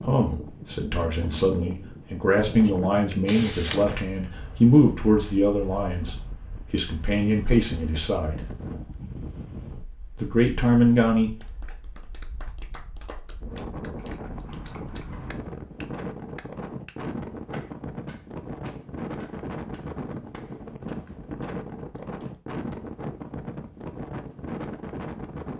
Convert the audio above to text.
"Oh," said Tarzan suddenly, and grasping the lion's mane with his left hand, he moved towards the other lions, his companion pacing at his side. The great Tarmangani